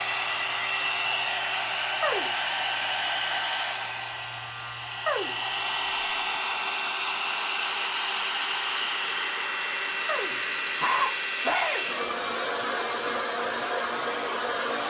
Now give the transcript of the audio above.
(no speech)